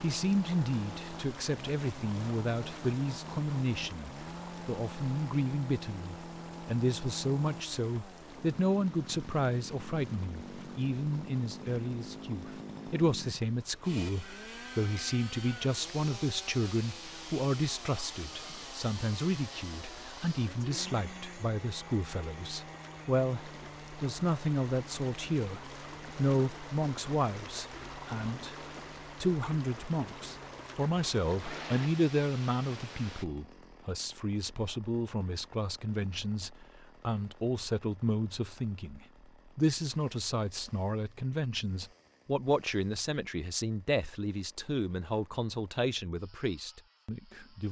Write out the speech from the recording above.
He seemed indeed to accept everything without the least condemnation, though often grieving bitterly, and this was so much so that no one could surprise or frighten him, even in his earliest youth. It was the same at school, though he seemed to be just one of those children who are distrusted, sometimes ridiculed, and even disliked by their schoolfellows. Well, there's nothing of that sort here. No monks' wives, and 200 monks. For myself, I needed there a man of the people, as free as possible from his class conventions and all settled modes of thinking. This is not a side snarl at conventions. What watcher in the cemetery has seen death leave his tomb and hold consultation with a priest?